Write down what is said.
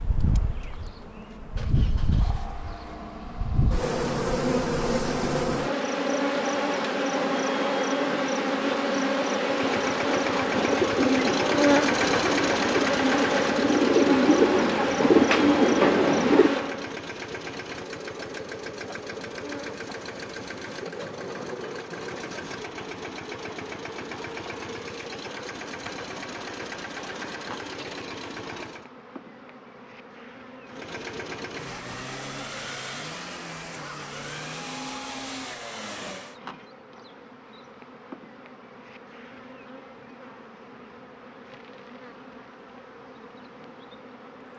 (no speech)